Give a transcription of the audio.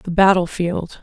The battlefield.